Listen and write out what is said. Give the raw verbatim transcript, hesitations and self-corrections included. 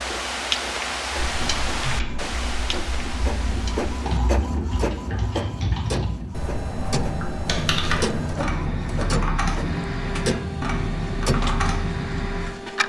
(no speech)